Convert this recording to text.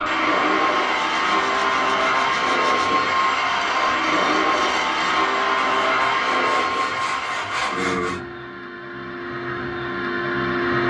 (no speech)